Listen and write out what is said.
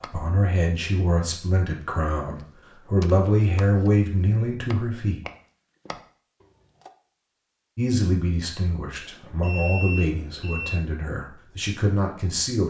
Upon her head she wore a splendid crown. Her lovely hair waved nearly to her feet. Easily be distinguished among all the ladies who attended her. She could not conceal